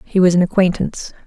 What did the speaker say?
He was an acquaintance.